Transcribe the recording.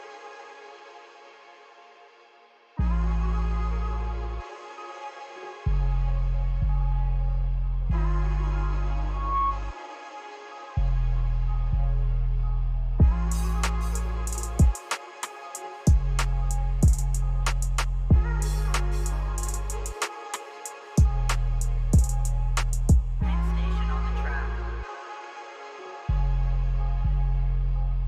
(no speech)